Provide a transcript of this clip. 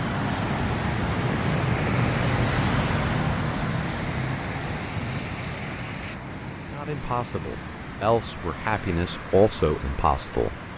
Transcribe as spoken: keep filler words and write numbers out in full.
Not impossible. Else were happiness also impossible.